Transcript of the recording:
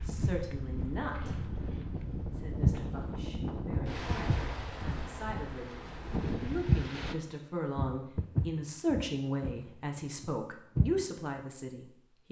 "Certainly not," said Mr. Fyshe very quietly and decidedly, looking at Mr. Furlong in a searching way as he spoke. "You supply the city," he